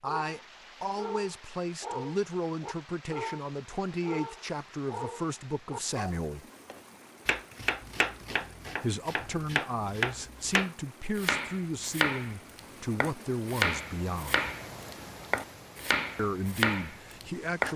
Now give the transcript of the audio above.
I always placed a literal interpretation on the 28th chapter of the first book of Samuel. His upturned eyes seemed to pierce through the ceiling to what there was beyond. Indeed, he actually